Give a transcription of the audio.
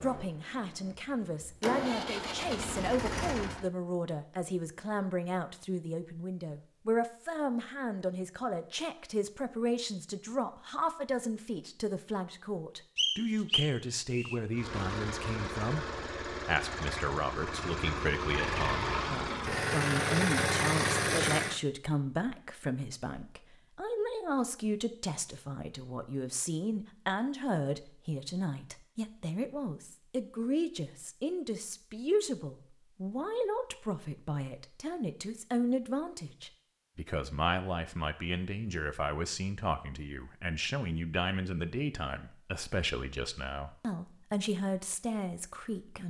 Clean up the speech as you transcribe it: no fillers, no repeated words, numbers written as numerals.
Dropping hat and canvas, Lanyard gave chase and overhauled the marauder as he was clambering out through the open window, where a firm hand on his collar checked his preparations to drop 6 feet to the flagged court. "Do you care to state where these diamonds came from?" asked Mr. Roberts, looking critically at Tom. On any chance the check should come back from his bank, I may ask you to testify to what you have seen and heard here tonight. Yet there it was, egregious, indisputable. Why not profit by it, turn it to its own advantage? "Because my life might be in danger if I was seen talking to you and showing you diamonds in the daytime, especially just now." Well, and she heard stairs creak